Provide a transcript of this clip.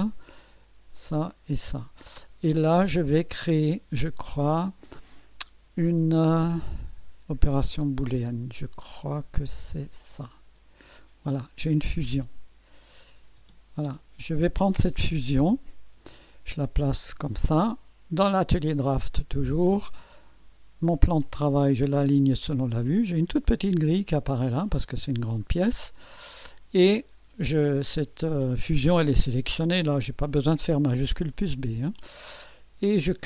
ça et ça. Et là, je vais créer, je crois, une opération booléenne. Je crois que c'est ça. Voilà, j'ai une fusion. Voilà, je vais prendre cette fusion. Je la place comme ça. Dans l'atelier draft, toujours. Mon plan de travail, je l'aligne selon la vue. J'ai une toute petite grille qui apparaît là, parce que c'est une grande pièce. Et cette fusion, elle est sélectionnée. Là, je n'ai pas besoin de faire majuscule plus B. Et je